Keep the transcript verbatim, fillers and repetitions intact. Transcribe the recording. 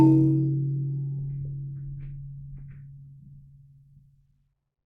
(no speech)